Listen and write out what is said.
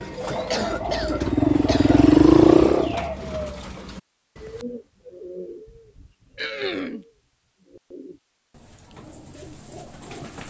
(no speech)